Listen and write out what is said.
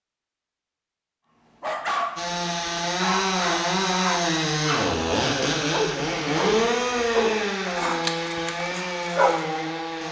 (no speech)